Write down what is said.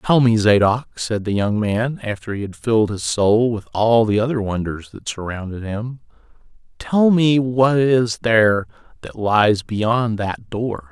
"Tell me, Zadok," said the young man, after he had filled his soul with all the other wonders that surrounded him, "tell me what is there that lies beyond that door?"